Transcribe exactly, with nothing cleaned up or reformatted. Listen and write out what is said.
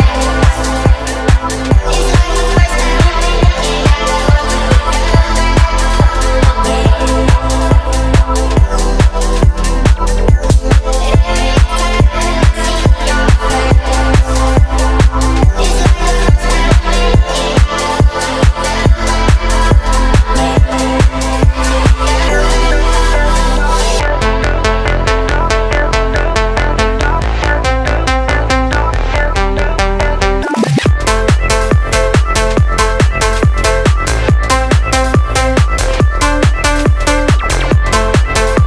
(no speech)